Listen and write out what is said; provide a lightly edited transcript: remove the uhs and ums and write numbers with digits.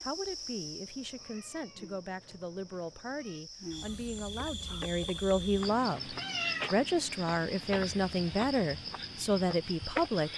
How would it be if he should consent to go back to the Liberal Party on being allowed to marry the girl he loved? Registrar, if there is nothing better, so that it be public,